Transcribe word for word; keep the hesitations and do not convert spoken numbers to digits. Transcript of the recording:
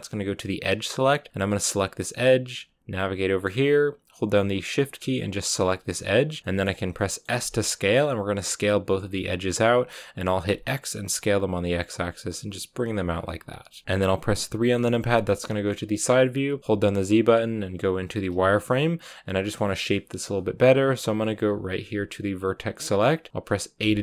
It's going to go to the edge select, and I'm going to select this edge, navigate over here, hold down the shift key and just select this edge, and then I can press S to scale, and we're going to scale both of the edges out, and I'll hit X and scale them on the X axis and just bring them out like that. And then I'll press three on the numpad. That's going to go to the side view, hold down the Z button and go into the wireframe, and I just want to shape this a little bit better, so I'm going to go right here to the vertex select. I'll press A to